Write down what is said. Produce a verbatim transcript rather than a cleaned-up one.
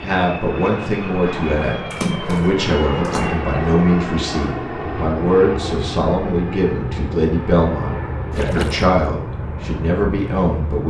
have but one thing more to add, from which, however, I can by no means recede. My word so solemnly given to Lady Belmont, that her child should never be owned but